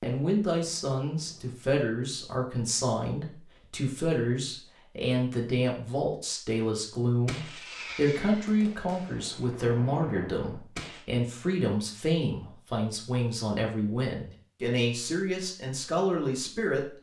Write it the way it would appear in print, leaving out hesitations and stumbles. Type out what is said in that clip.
And when thy sons to fetters are consigned, to fetters and the damp vault's dayless gloom, their country conquers with their martyrdom, and freedom's fame finds wings on every wind. In a serious and scholarly spirit,